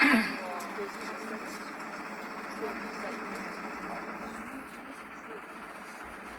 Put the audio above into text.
(no speech)